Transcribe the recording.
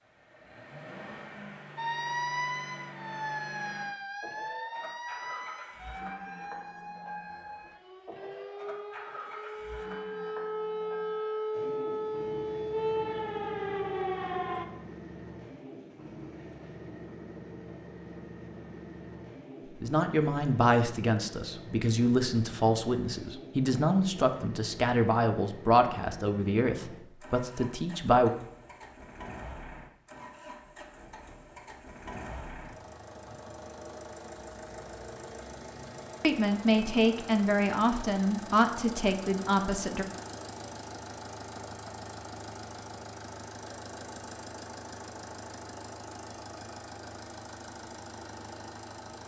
Is not your mind biased against us, because you listen to false witnesses? He does not instruct them to scatter Bibles broadcast over the earth, but to teach by treatment may take, and very often ought to take, the opposite direction.